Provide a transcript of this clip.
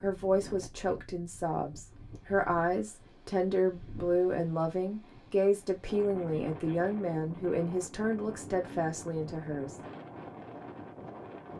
Her voice was choked in sobs. Her eyes, tender, blue, and loving, gazed appealingly at the young man who in his turn looked steadfastly into hers.